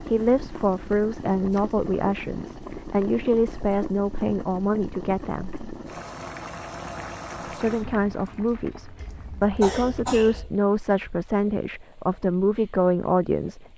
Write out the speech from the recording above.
He lives for thrills and novel reactions, and usually spares no pain or money to get them. Certain kinds of movies, but he constitutes no such percentage of the movie-going audience